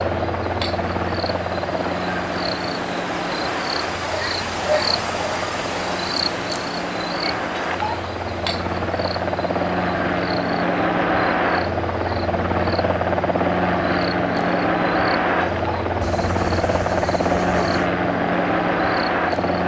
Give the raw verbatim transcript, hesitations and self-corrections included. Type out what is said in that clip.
(no speech)